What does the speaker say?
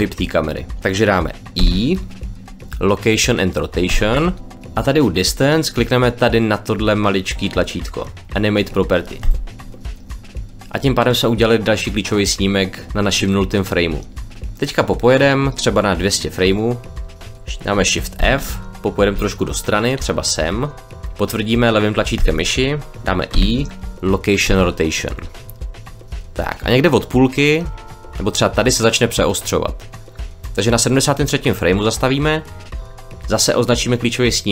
typ té kamery. Takže dáme E, Location and Rotation a tady u Distance klikneme tady na tohle maličký tlačítko, Animate Property. A tím pádem jsme udělali další klíčový snímek na našem 0. frameu. Teďka popojedeme třeba na 200 frameů, dáme Shift F, popojedeme trošku do strany, třeba sem, potvrdíme levým tlačítkem myši, dáme E, Location Rotation. Tak a někde od půlky, nebo třeba tady se začne přeostřovat. Takže na 73. frameu zastavíme, zase označíme klíčový snímek